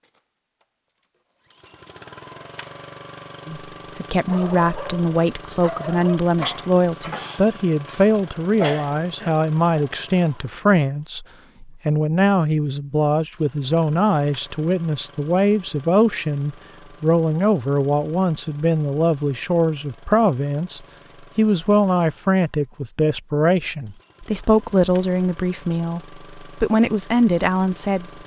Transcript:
had kept me wrapped in the white cloak of an unblemished loyalty. But he had failed to realize how it might extend to France, and when now he was obliged with his own eyes to witness the waves of ocean rolling over what once had been the lovely shores of Provence, he was well nigh frantic with desperation. They spoke little during the brief meal, but when it was ended, Alan said,